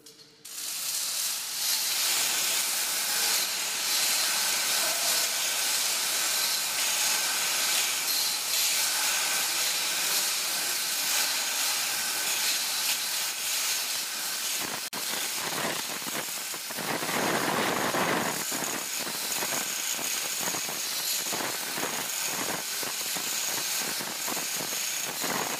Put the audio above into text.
(no speech)